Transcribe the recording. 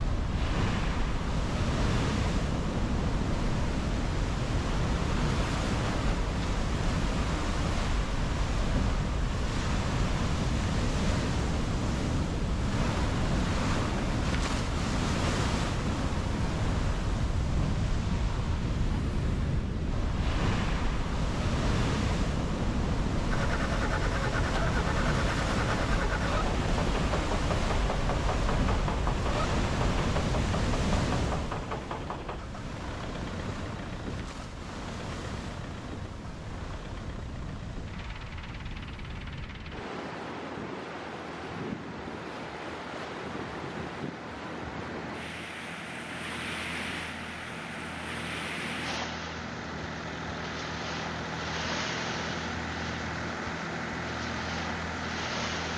(no speech)